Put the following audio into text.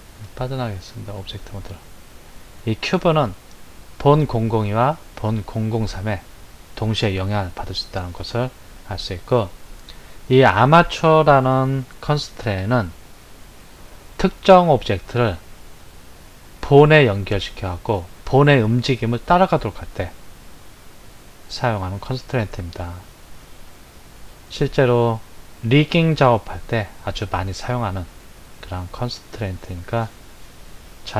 빠져나가겠습니다. 오브젝트 모드로. 이 큐브는 본 002와 본 003에 동시에 영향을 받을 수 있다는 것을 알 수 있고, 이 아마추어라는 컨스트레인은 특정 오브젝트를 본에 연결시켜 갖고 본의 움직임을 따라가도록 할 때 사용하는 컨스트레인트입니다. 실제로 리깅 작업할 때 아주 많이 사용하는 그런 컨스트레인트니까